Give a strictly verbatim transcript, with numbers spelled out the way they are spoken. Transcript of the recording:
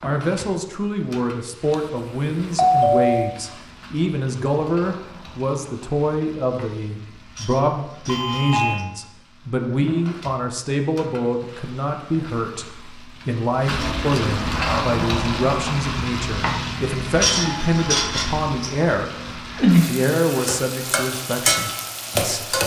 Our vessels truly were the sport of winds and waves, even as Gulliver was the toy of the Brobdingnagians. But we, on our stable abode, could not be hurt in life or limb by these eruptions of nature. If infection depended upon the air, the air was subject to infection.